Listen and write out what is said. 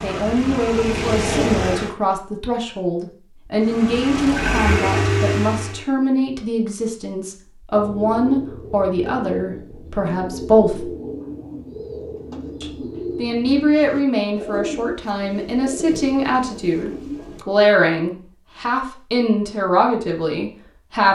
They only waited for a signal to cross the threshold and engage in a combat that must terminate the existence of one or the other, perhaps both. The inebriate remained for a short time in a sitting attitude, glaring, half interrogatively, half